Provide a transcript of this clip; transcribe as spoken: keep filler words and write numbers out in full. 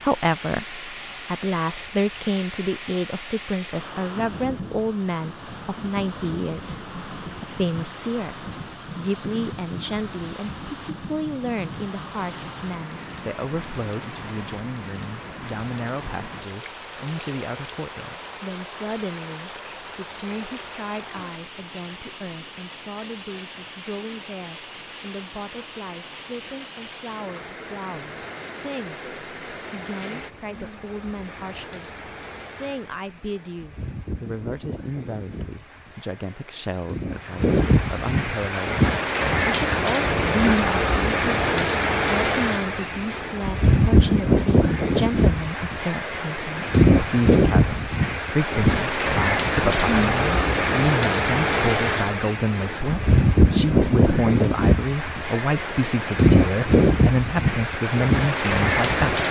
However, at last there came to the aid of the princess a reverend old man of ninety years, a famous seer, deeply and gently and pitifully learned in the hearts of men. They overflowed into the adjoining rooms, down the narrow passages, and into the outer courtyard. Then suddenly he turned his tired eyes again to earth and saw the daisies growing there and the butterflies flitting from flower to flower. "Sing!" again cried the old man harshly. "Sing, I bid you!" They reverted invariably to gigantic shells of light of unparalleled power. We should also pause and perceive what commanded these less fortunate ladies, gentlemen of their acquaintance. Seething caverns, frequented by hippopotami, green mountains bordered by golden lacework, sheep with horns of ivory, a white species of deer, and inhabitants with membranous wings like bats.